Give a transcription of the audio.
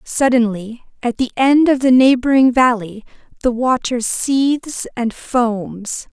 Suddenly, at the end of the neighboring valley, the water seethes and foams.